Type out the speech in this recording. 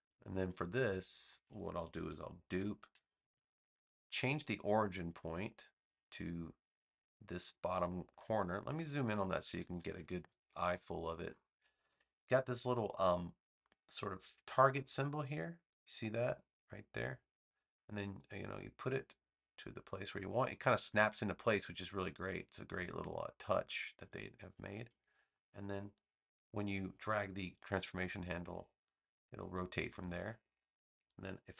And then for this, what I'll do is I'll dupe, change the origin point to this bottom corner. Let me zoom in on that so you can get a good eye full of it. Got this little sort of target symbol here. You see that right there? And then, you know, you put it to the place where you want. It kind of snaps into place, which is really great. It's a great little touch that they have made. And then when you drag the transformation handle, it'll rotate from there. And then if